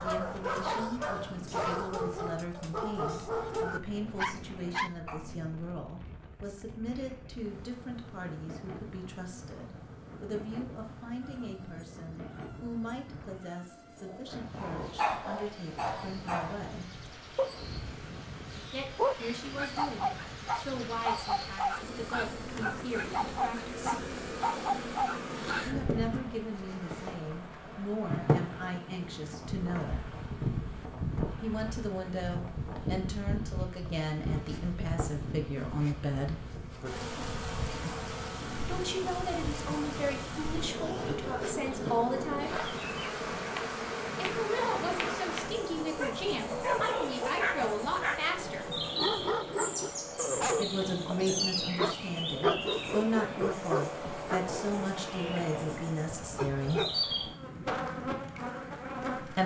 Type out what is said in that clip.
The information which Mr. Bigelow's letter contained of the painful situation of this young girl was submitted to different parties who could be trusted, with a view of finding a person who might possess sufficient courage to undertake to bring her away. Yet here she was doing it, so wide sometimes is the gulf between theory and practice. You have never given me his name, nor am I anxious to know it. He went to the window and turned to look again at the impassive figure on the bed. Don't you know that it is only very foolish folk who talk sense all the time? If Marilla wasn't so stinky with her jam, I believe I'd grow a lot faster. It was a great misunderstanding, though not your fault, that so much delay would be necessary.